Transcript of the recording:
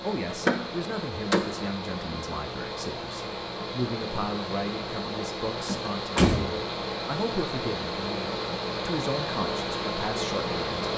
Oh yes, there's nothing here like this young gentleman's library, said Lucy, moving a pile of ragged, coverless books onto the floor. I hope he'll forgive me when we look to his own conscience for past shortcomings,